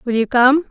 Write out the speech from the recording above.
Will you come?